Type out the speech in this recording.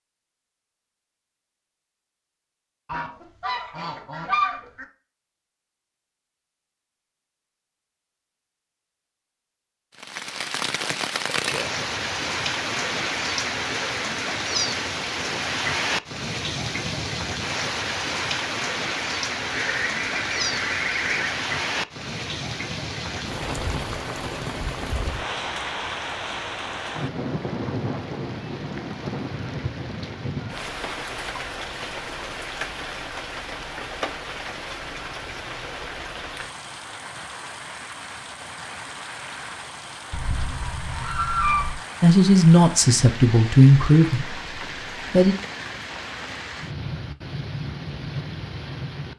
that it is not susceptible to improvement, that it